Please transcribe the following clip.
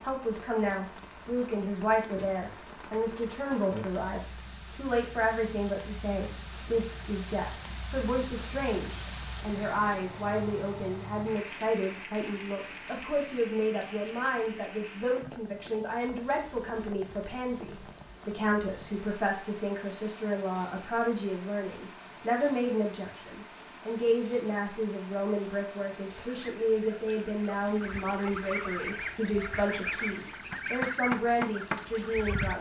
Help was come now. Luke and his wife were there, and Mr. Turnbull had arrived, too late for everything but to say, "This is death." Her voice was strange, and her eyes, widely opened, had an excited, frightened look. "Of course you have made up your mind that with those convictions I am dreadful company for Pansy." The Countess, who professed to think her sister-in-law a prodigy of learning, never made an objection, and gazed at masses of Roman brickwork as patiently as if they had been mounds of modern drapery, produced bunch of keys. "There's some brandy Sister Dean brought